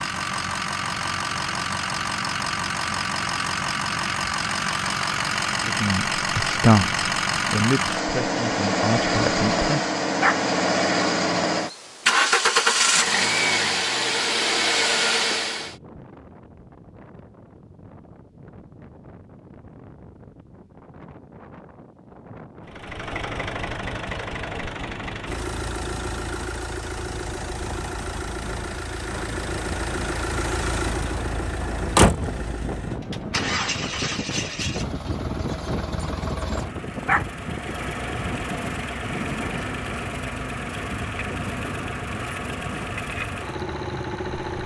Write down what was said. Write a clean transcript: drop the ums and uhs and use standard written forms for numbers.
Start. The mid-pressing from arch button.